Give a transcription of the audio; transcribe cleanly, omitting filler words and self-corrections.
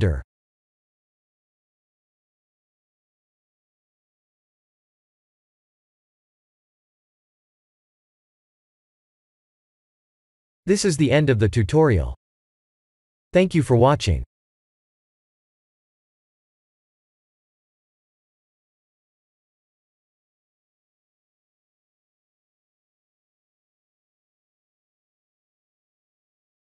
Actor. This is the end of the tutorial. Thank you for watching.